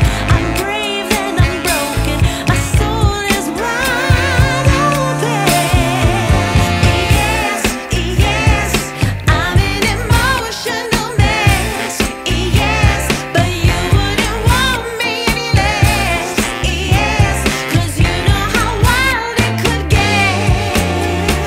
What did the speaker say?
(no speech)